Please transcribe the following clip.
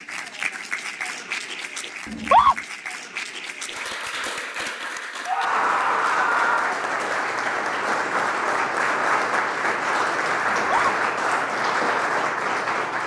(no speech)